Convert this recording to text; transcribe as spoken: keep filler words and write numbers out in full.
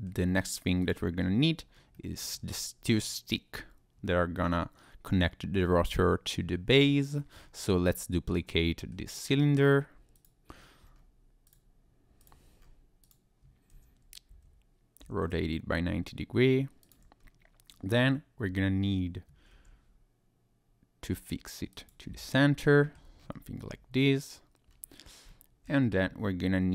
the next thing that we're gonna need is these two sticks that are gonna connect the rotor to the base. So let's duplicate this cylinder. Rotate it by ninety degrees. Then we're gonna need to fix it to the center, something like this. And then we're gonna